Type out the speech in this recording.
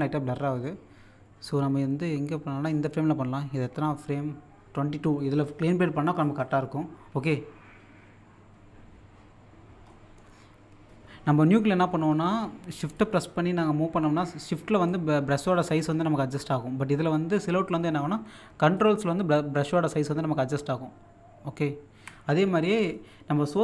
லைட்டாக பிளர் ஆகுது. ஸோ நம்ம வந்து எங்கே பண்ணலாம்னா இந்த ஃப்ரேமில் பண்ணலாம். இது எத்தனை ஃப்ரேம் 22. இதில் க்ளீன் பிளேட் பண்ணால் நம்ம கரெக்டாக இருக்கும். ஓகே, நம்ம நியூக்கில் என்ன பண்ணுவோம்னா ஷிஃப்ட்டை ப்ரெஸ் பண்ணி நாங்கள் மூவ் பண்ணோம்னா ஷிஃப்ட்டில் வந்து ப்ரஷோட சைஸ் வந்து நமக்கு அட்ஜஸ்ட் ஆகும். பட் இதில் வந்து சிலோட்டில் வந்து என்ன ஆகும்னா கண்ட்ரோல்ஸில் வந்து ப்ரஷோட சைஸ் வந்து நமக்கு அட்ஜஸ்ட் ஆகும். ஓகே, அதே மாதிரியே நம்ம